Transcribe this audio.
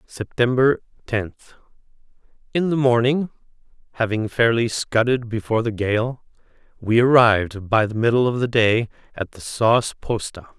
September 10th. In the morning, having fairly scudded before the gale, we arrived by the middle of the day at the Sauce Posta.